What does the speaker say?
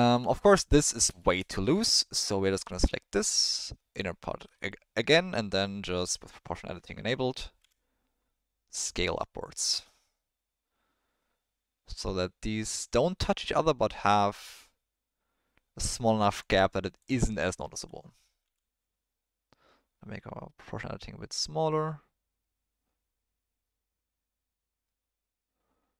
Of course, this is way too loose, so we're just going to select this inner part again, and then just with proportion editing enabled, scale upwards. So that these don't touch each other, but have a small enough gap that it isn't as noticeable. Make our proportion editing a bit smaller.